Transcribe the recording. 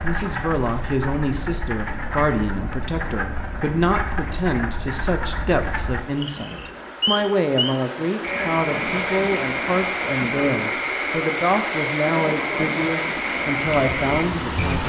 Mrs Verloc, his only sister, guardian and protector, could not pretend to such depths of insight. My way among a great crowd of people and carts and girls, for the dock was now at its busiest, until I found the Countess